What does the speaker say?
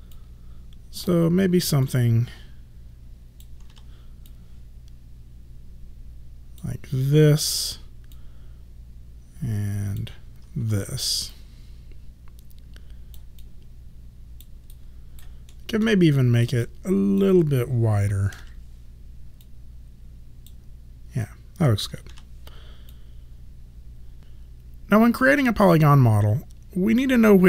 So maybe something like this and this. Could maybe even make it a little bit wider. Yeah, that looks good. Now when creating a polygon model, we need to know which